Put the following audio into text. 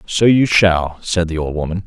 "So you shall," said the old woman.